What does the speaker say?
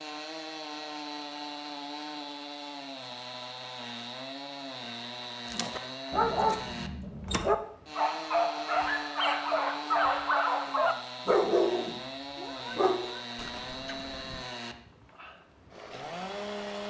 (no speech)